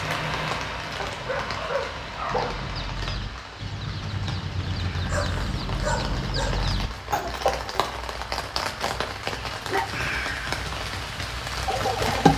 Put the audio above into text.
(no speech)